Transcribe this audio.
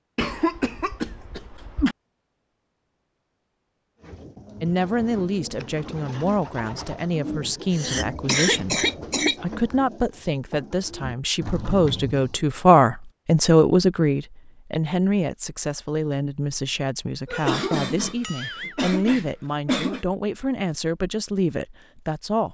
And never in the least objecting on moral grounds to any of her schemes of acquisition, I could not but think that this time she proposed to go too far. And so it was agreed, and Henriette successfully landed Mrs. Shadd's musicale this evening. And leave it, mind you. Don't wait for an answer, but just leave it. That's all.